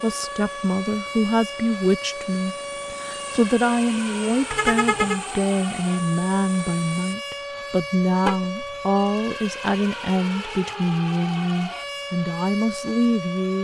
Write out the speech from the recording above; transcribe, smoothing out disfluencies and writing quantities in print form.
a stepmother who has bewitched me, so that I am a white bear by day and a man by night. But now all is at an end between you and me, and I must leave you